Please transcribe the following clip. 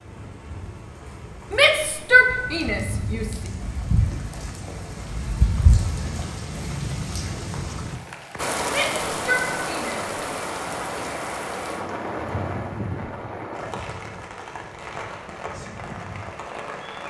Mr. Penis, you see.